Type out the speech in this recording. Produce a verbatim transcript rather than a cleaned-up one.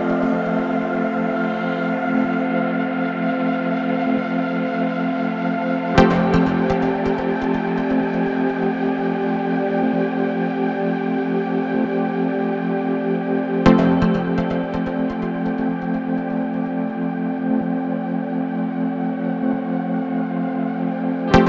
(no speech)